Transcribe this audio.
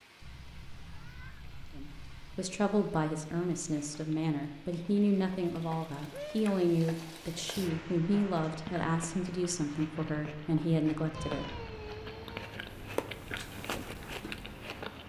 was troubled by his earnestness of manner, but he knew nothing of all that. He only knew that she, whom he loved, had asked him to do something for her, and he had neglected it.